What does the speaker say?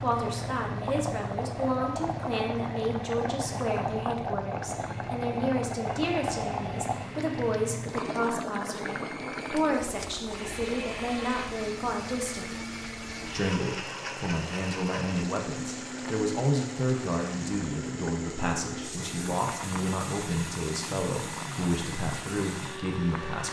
Walter Scott and his brothers belonged to a clan that made Georgia Square their headquarters, and their nearest and dearest enemies were the boys with the Cross Causeway, or a section of the city that lay not very far distant. Trembled, for my hands were my only weapons. There was always a third guard on duty at the door of the passage, which he locked and would not open until his fellow, who wished to pass through, gave him the pass